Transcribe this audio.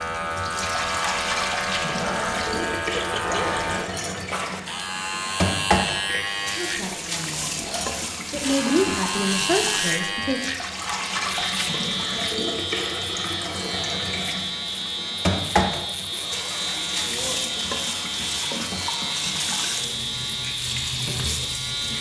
It made me happy in the first place because